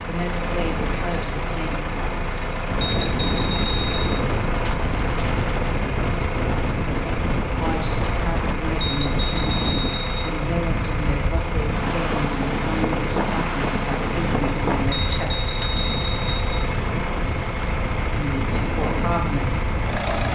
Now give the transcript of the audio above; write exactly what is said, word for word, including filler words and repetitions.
The next day, the sledge attained. Obliged to pass the night in the tent, enveloped in their buffalo skins and drawing their stockings by placing them on their chest. And to Fort Providence,